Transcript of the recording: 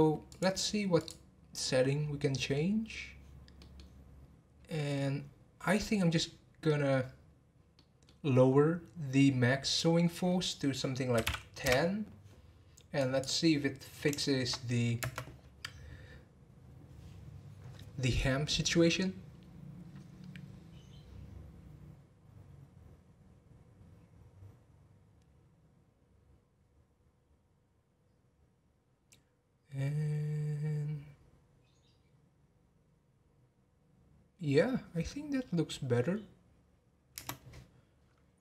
So let's see what setting we can change. And I think I'm just gonna lower the max sewing force to something like 10. And let's see if it fixes the hem situation. And yeah, I think that looks better.